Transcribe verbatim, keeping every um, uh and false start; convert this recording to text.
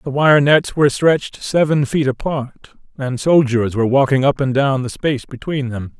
The wire nets were stretched seven feet apart, and soldiers were walking up and down the space between them.